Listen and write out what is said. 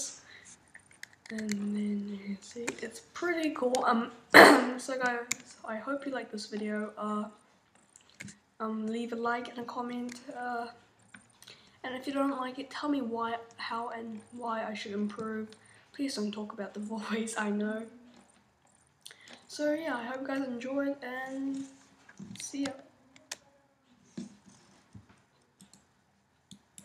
And then you see, it's pretty cool. So guys, I hope you like this video. Leave a like and a comment. And if you don't like it, tell me how and why I should improve. Please don't talk about the voice, I know. So yeah, I hope you guys enjoyed, and see ya.